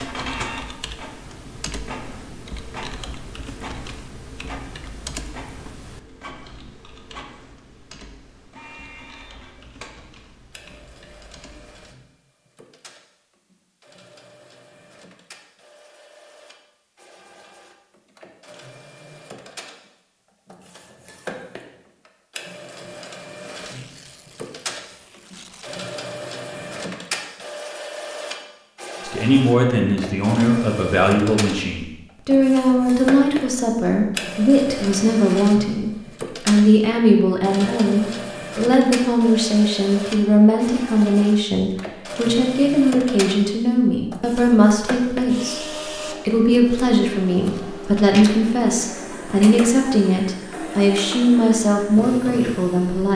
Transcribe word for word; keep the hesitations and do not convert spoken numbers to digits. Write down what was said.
Any more than is the owner of a valuable machine. During our delightful supper, wit was never wanting, and the amiable M M led the conversation to the romantic combination which had given her occasion to know me. Supper must take place. It will be a pleasure for me, but let me confess that in accepting it, I assume myself more grateful than polite.